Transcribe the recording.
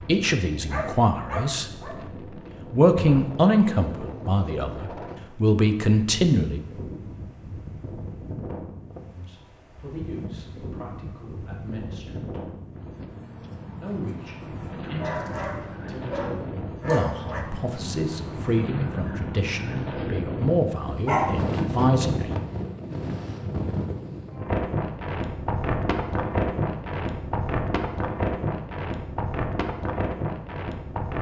Each of these inquiries, working unencumbered by the other, will be continually for the use of the practical administrator. No regional or intellectual activity will our hypothesis of freedom from tradition be of more value in devising a